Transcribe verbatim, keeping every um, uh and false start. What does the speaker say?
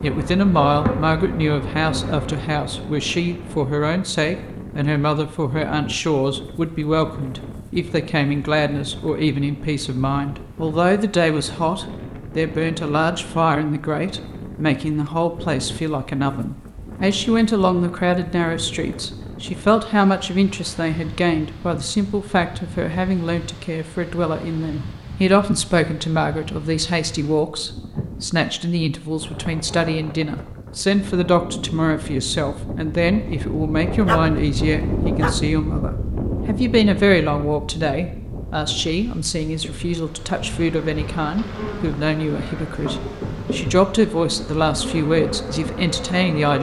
Yet within a mile, Margaret knew of house after house where she, for her own sake, and her mother for her Aunt Shaw's, would be welcomed, if they came in gladness or even in peace of mind. Although the day was hot, there burnt a large fire in the grate, making the whole place feel like an oven. As she went along the crowded narrow streets, she felt how much of interest they had gained by the simple fact of her having learned to care for a dweller in them. He had often spoken to Margaret of these hasty walks, snatched in the intervals between study and dinner. Send for the doctor tomorrow for yourself, and then, if it will make your mind easier, you can see your mother. Have you been a very long walk today? Asked she, on seeing his refusal to touch food of any kind. Who have known you a hypocrite. She dropped her voice at the last few words, as if entertaining the idea